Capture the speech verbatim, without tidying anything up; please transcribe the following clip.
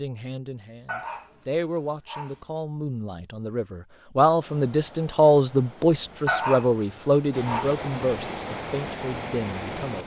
Hand in hand, they were watching the calm moonlight on the river, while from the distant halls the boisterous revelry floated in broken bursts of faint heard din and tumult.